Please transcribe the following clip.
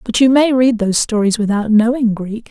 But you may read those stories without knowing Greek,